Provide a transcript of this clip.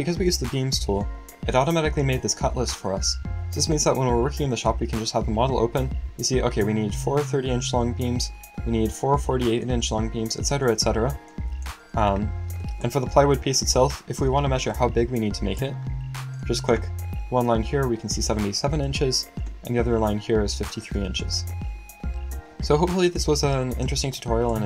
Because we used the beams tool, it automatically made this cut list for us. This means that when we're working in the shop, we can just have the model open. You see, okay, we need 4 30-inch long beams, we need 4 48-inch long beams, etc, etc. And for the plywood piece itself, if we want to measure how big we need to make it, just click one line here, we can see 77 inches, and the other line here is 53 inches. So hopefully this was an interesting tutorial and